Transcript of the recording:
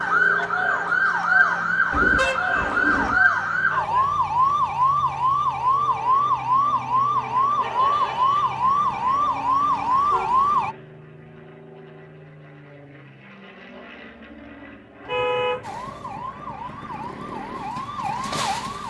(no speech)